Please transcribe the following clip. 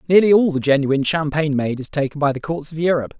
Nearly all the genuine champagne made is taken by the courts of Europe,